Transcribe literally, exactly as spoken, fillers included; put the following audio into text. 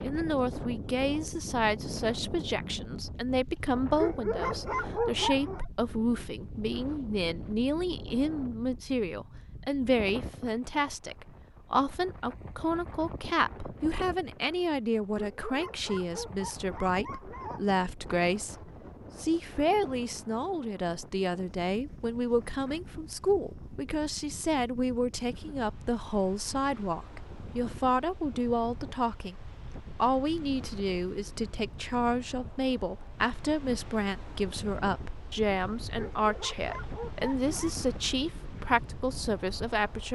In the north, we gaze the sides of such projections, and they become bow windows, the shape of roofing being then nearly immaterial and very fantastic, often a conical cap. You haven't any idea what a crank she is, Mister Bright, laughed Grace. She fairly snarled at us the other day when we were coming from school, because she said we were taking up the whole sidewalk. Your father will do all the talking. All we need to do is to take charge of Mabel after Miss Brant gives her up. Jams and Archhead. And this is the chief practical service of Aperture